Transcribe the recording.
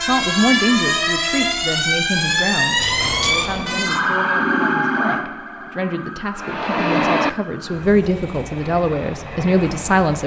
Count was more dangerous to retreat than to maintain his ground. They found his enemy pouring in on his flank, which rendered the task of keeping themselves covered so very difficult to the Delawares, as nearly to silence